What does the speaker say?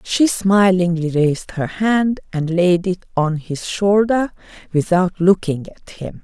She smilingly raised her hand and laid it on his shoulder without looking at him.